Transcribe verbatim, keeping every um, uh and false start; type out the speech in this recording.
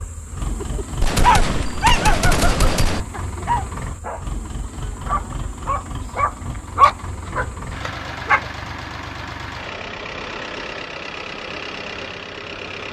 (no speech)